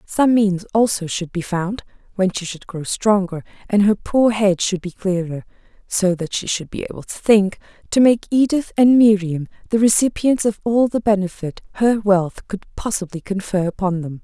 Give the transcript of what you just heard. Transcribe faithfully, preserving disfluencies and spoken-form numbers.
Some means also should be found when she should grow stronger and her poor head should be clearer, so that she should be able to think, to make Edith and Miriam the recipients of all the benefit her wealth could possibly confer upon them.